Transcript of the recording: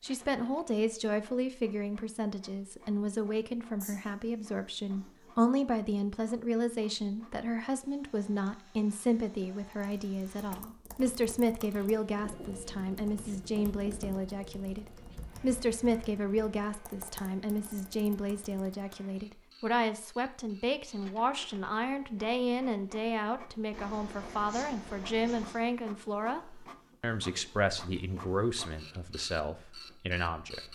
She spent whole days joyfully figuring percentages and was awakened from her happy absorption only by the unpleasant realization that her husband was not in sympathy with her ideas at all. Mr. Smith gave a real gasp this time, and Mrs. Jane Blaisdell ejaculated. Mr. Smith gave a real gasp this time, and Mrs. Jane Blaisdell ejaculated. Would I have swept and baked and washed and ironed day in and day out to make a home for Father and for Jim and Frank and Flora? Terms express the engrossment of the self in an object.